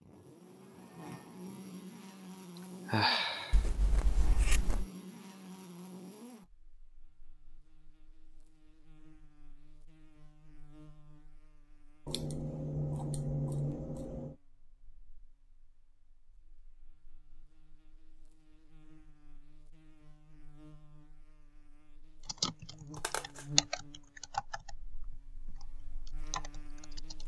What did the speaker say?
(no speech)